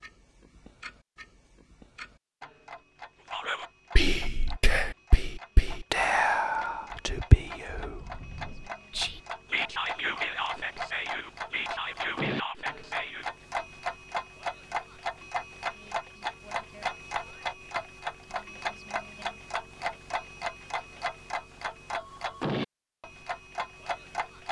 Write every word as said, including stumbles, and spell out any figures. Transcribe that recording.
Be there, be, be there to be you. Each time you will affect say you. Each time you will affect say you.